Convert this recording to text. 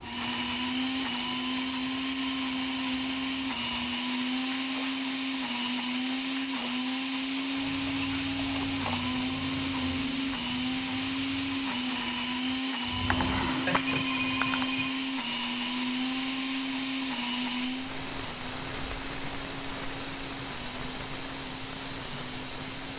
(no speech)